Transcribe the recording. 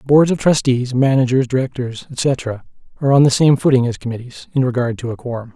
Boards of trustees, managers, directors, etc. are on the same footing as committees in regard to a quorum.